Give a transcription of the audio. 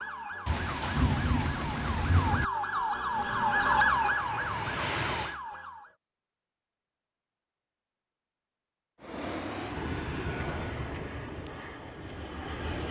(no speech)